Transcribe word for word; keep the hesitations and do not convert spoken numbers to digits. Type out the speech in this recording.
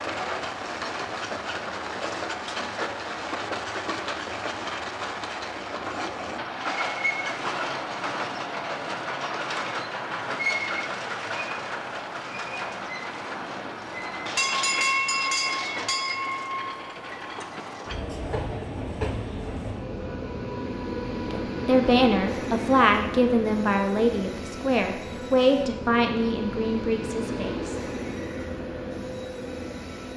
Their banner, a flag given them by Our Lady of the Square, waved defiantly in Green Briggs's face.